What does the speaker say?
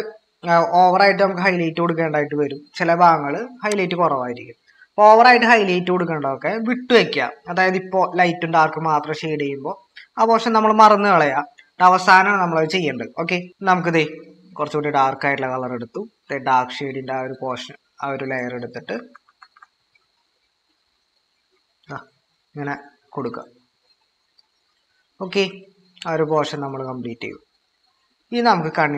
ഓവറായിട്ട് നമുക്ക് ഹൈലൈറ്റ് കൊടുക്കേണ്ടതായിട്ട് വരും. ചില ഭാഗങ്ങൾ ഹൈലൈറ്റ് കുറവായിരിക്കും. അപ്പോൾ ഓവറായിട്ട് ഹൈലൈറ്റ് കൊടുക്കേണ്ടതൊക്കെ വിട്ടു വയ്ക്കുക. അതായത് ഇപ്പോൾ ലൈറ്റും ഡാർക്ക് മാത്രം ഷെയ്ഡ് ചെയ്യുമ്പോൾ ആ പോർഷൻ നമ്മൾ മറന്നു കളയുക. അവസാനമാണ് നമ്മളത് ചെയ്യേണ്ടത്. ഓക്കെ, നമുക്കിതേ കുറച്ചുകൂടി ഡാർക്ക് ആയിട്ടുള്ള കളർ എടുത്തു. ഡാർക്ക് ഷെയ്ഡിൻ്റെ ആ ഒരു പോർഷൻ, ആ ഒരു ലെയർ എടുത്തിട്ട് ഇങ്ങനെ കൊടുക്കുക. ഓക്കെ, ആ ഒരു പോർഷൻ നമ്മൾ കംപ്ലീറ്റ് ചെയ്യും. ഇനി നമുക്ക്